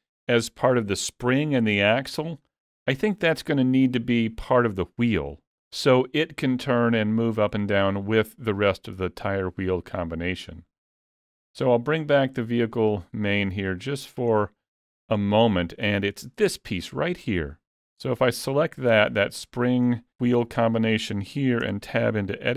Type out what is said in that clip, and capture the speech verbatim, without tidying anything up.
as part of the spring and the axle, I think that's going to need to be part of the wheel, so it can turn and move up and down with the rest of the tire wheel combination. So I'll bring back the vehicle main here just for a moment, and it's this piece right here. So if I select that, that spring wheel combination here and tab into Edit,